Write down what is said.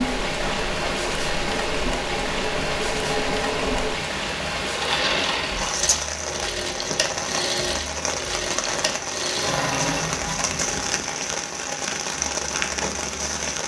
(no speech)